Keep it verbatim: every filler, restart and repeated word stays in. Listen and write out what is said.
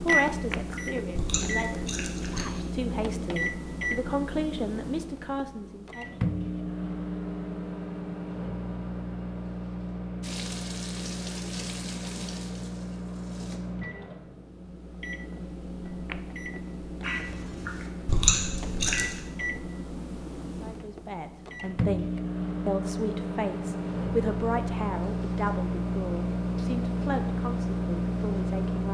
Poor Esther's experience led us, perhaps too hastily, to the conclusion that Mister Carson's intention... bed and think, Belle's sweet face, with her bright hair all bedabbled with gore, seemed to float constantly before his aching eyes.